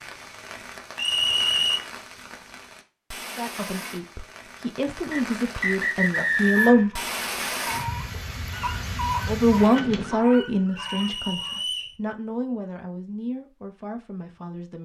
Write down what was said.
Back up and sleep. He instantly disappeared and left me alone. Overwhelmed with sorrow in a strange country, not knowing whether I was near or far from my father's dominion.